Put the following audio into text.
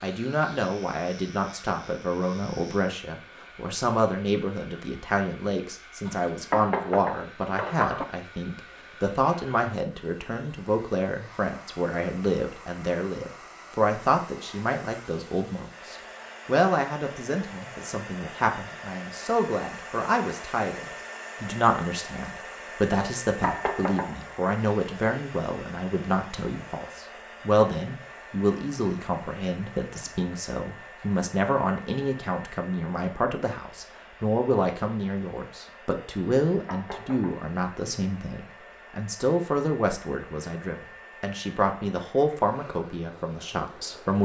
I do not know why I did not stop at Verona or Brescia, or some other neighborhood of the Italian lakes, since I was fond of water, but I had, I think, the thought in my head to return to Vauclaire, France, where I had lived, and there live, for I thought that she might like those old monks. Well, I had a presentiment that something would happen, and I am so glad, for I was tired. You do not understand, but that is the fact, believe me, for I know it very well, and I would not tell you false. Well, then, you will easily comprehend that this being so, you must never on any account come near my part of the house, nor will I come near yours. But to will and to do are not the same thing. And still further westward was I driven, and she brought me the whole pharmacopoeia from the shops, from